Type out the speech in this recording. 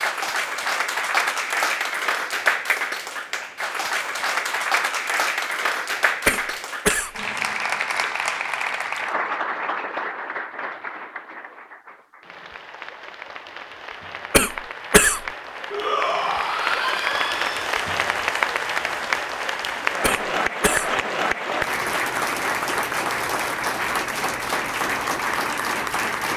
(no speech)